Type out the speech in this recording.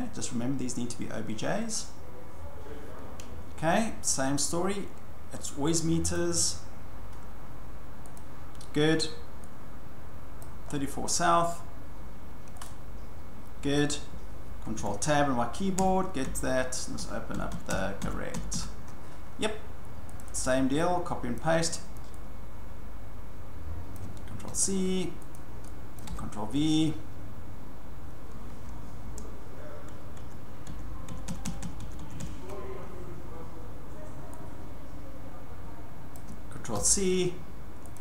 Just remember these need to be OBJs. Okay, same story. It's always meters. Good. 34 south. Good. Control tab on my keyboard, get that. Let's open up the correct. Yep. Same deal, copy and paste. Control C. Control V. Control C.